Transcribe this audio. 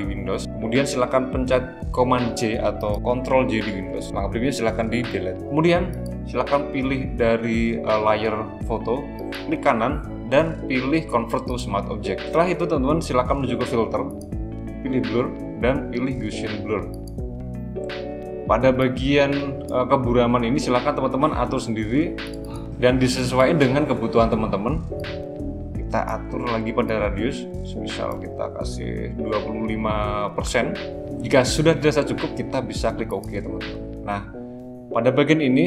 Windows, kemudian silahkan pencet Command J atau Ctrl J di Windows. Langkah berikutnya silahkan di delete. Kemudian silahkan pilih dari layer foto, klik kanan dan pilih Convert to Smart Object. Setelah itu teman-teman silahkan menuju ke filter, pilih blur dan pilih Gaussian blur. Pada bagian keburaman ini silahkan teman-teman atur sendiri dan disesuaikan dengan kebutuhan teman-teman. Kita atur lagi pada radius, misal kita kasih 25%. Jika sudah dirasa cukup, kita bisa klik OK teman-teman. Nah, pada bagian ini